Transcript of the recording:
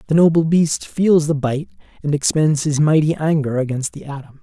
The noble beast feels the bite and expends his mighty anger against the atom.